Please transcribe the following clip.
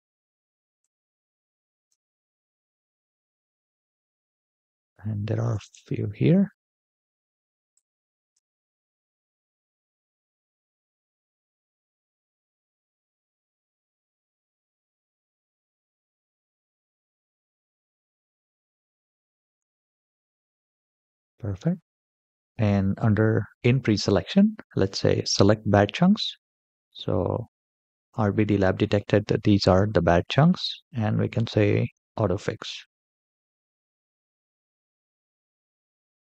And there are a few here. Perfect. And under in pre-selection, let's say select bad chunks. So RBD lab detected that these are the bad chunks, and we can say auto fix.